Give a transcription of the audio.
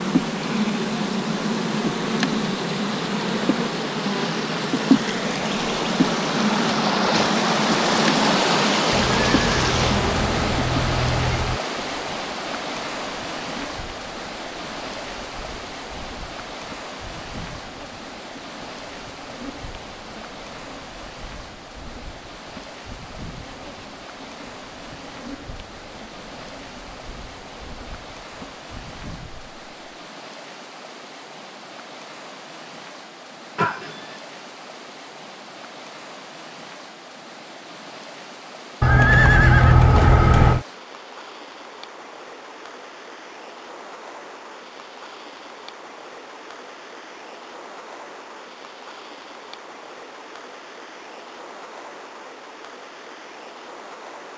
(no speech)